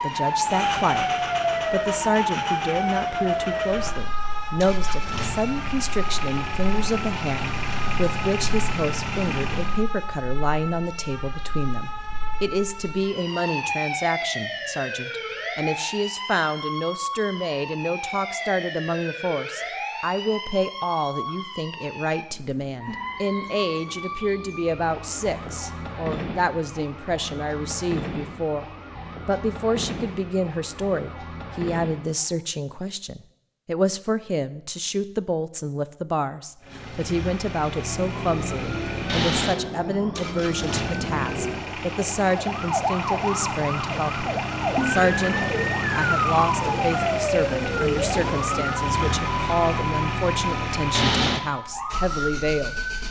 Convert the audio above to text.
The judge sat quiet, but the sergeant, who dared not peer too closely, noticed a sudden constriction in the fingers of the hand with which his host fingered a paper cutter lying on the table between them. "It is to be a money transaction, Sergeant, and if she is found and no stir made and no talk started among the force, I will pay all that you think it right to demand." In age, it appeared to be about 6, or that was the impression I received before. But before she could begin her story, he added this searching question. It was for him to shoot the bolts and lift the bars, but he went about it so clumsily and with such evident aversion to the task that the sergeant instinctively sprang to help him. "Sergeant, I have lost a faithful servant under circumstances which have called an unfortunate attention to my house, heavily veiled.